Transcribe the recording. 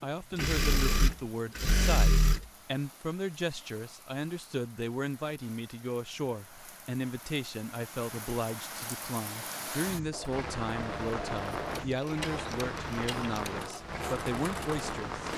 I often heard them repeat the word side, and from their gestures I understood they were inviting me to go ashore, an invitation I felt obliged to decline. During this whole time of low tide, the islanders lurked near the Nautilus, but they weren't boisterous.